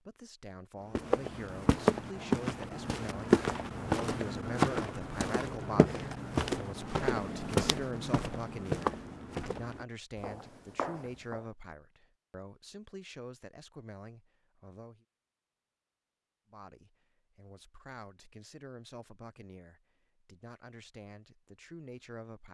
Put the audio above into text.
But this downfall of a hero simply shows that Esquinel, although he was a member of the piratical body and was proud to consider himself a buccaneer, did not understand the true nature of a pirate. Hero simply shows that Esquemeling, although he body and was proud to consider himself a buccaneer, did not understand the true nature of a pirate.